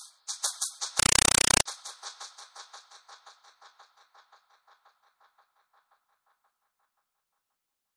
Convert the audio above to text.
(no speech)